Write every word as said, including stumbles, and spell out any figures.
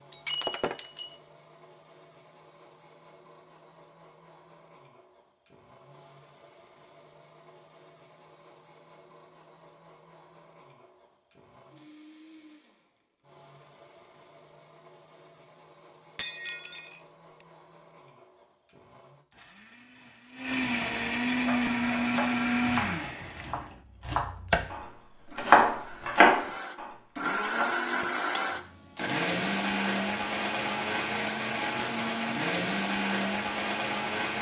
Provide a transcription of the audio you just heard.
(no speech)